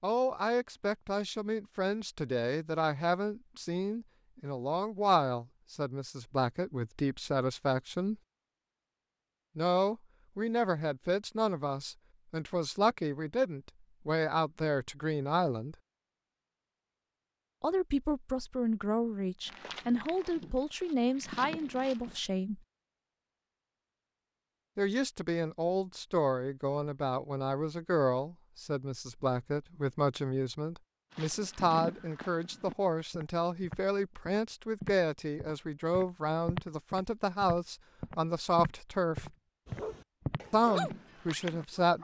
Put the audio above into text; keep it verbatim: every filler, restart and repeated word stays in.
Oh, I expect I shall meet friends today that I haven't seen in a long while," said Missus Blackett with deep satisfaction. "No, we never had fits, none of us, and 'twas lucky we didn't, way out there to Green Island." Other people prosper and grow rich, and hold their paltry names high and dry above shame. "There used to be an old story going about when I was a girl," said Missus Blackett, with much amusement. "Missus Todd encouraged the horse until he fairly pranced with gaiety as we drove round to the front of the house on the soft turf. Some, who should have sat